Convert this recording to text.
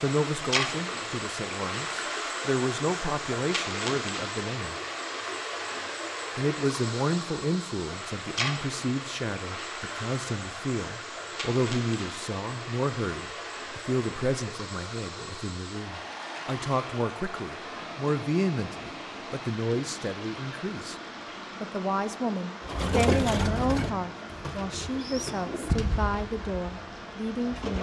The Nova Scotia to the St. Lawrence, there was no population worthy of the name. And it was the mournful influence of the unperceived shadow that caused him to feel, although he neither saw nor heard, to feel the presence of my head within the room. I talked more quickly, more vehemently, but the noise steadily increased. But the wise woman, standing on her own hearth, while she herself stood by the door, leading from